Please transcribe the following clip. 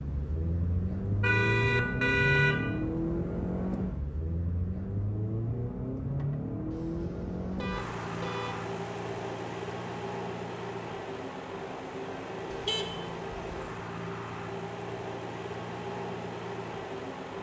(no speech)